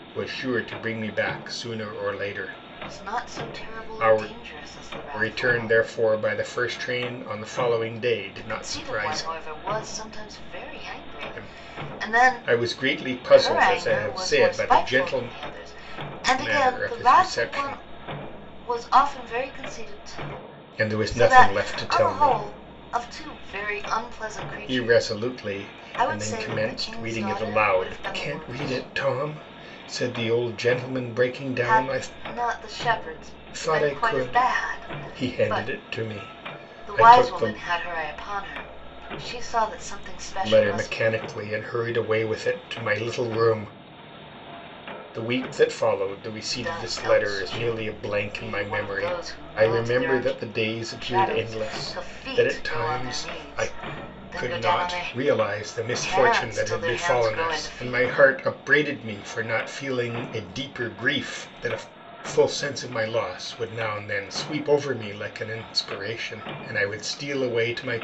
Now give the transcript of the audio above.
was sure to bring me back sooner or later. It's not so terrible or dangerous as the Our return, therefore, by the first train on the following day did not surprise him. However, was sometimes very angry. And then I was greatly puzzled, as I have said, by the gentle manner of his reception. Was often very conceited too. And there was nothing left to tell me. Of two very unpleasant creatures, irresolutely, and then commenced reading it aloud. "Can't read it, Tom," said the old gentleman, breaking down. Not the shepherds thought I could. He handed it to me. The wise woman had her eye upon her. She saw that something special letter mechanically and hurried away with it to my little room. The week that followed the receipt of this letter is nearly a blank in my memory. I remember that the days appeared endless, that at times I could not realize the misfortune that had befallen us, and my heart upbraided me for not feeling a deeper grief, that a full sense of my loss would now and then sweep over me like an inspiration, and I would steal away to my